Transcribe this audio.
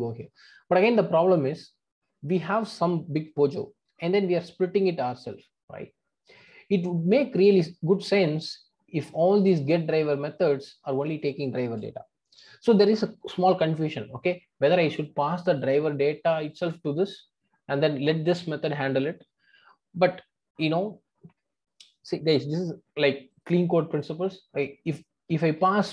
Okay. But again, the problem is we have some big POJO and then we are splitting it ourselves, right? It would make really good sense if all these get driver methods are only taking driver data. So there is a small confusion, okay, whether I should pass the driver data itself to this and then let this method handle it. But, you know, see, guys, this is like clean code principles. If I pass